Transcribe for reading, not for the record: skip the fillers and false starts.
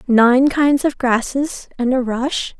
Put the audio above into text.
9 kinds of grasses and a rush,